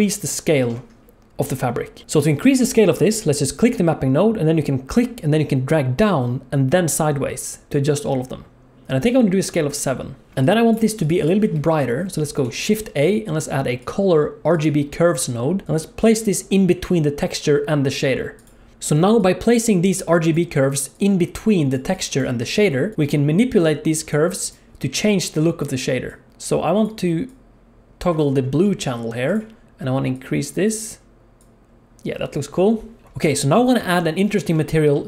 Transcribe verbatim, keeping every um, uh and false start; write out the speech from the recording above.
increase the scale of the fabric. So to increase the scale of this, let's just click the mapping node, and then you can click and then you can drag down and then sideways to adjust all of them. And I think I'm gonna do a scale of seven. And then I want this to be a little bit brighter. So let's go Shift A and let's add a color R G B curves node. And let's place this in between the texture and the shader. So now by placing these R G B curves in between the texture and the shader, we can manipulate these curves to change the look of the shader. So I want to toggle the blue channel here, and I want to increase this. Yeah, that looks cool. Okay, so now I want to add an interesting material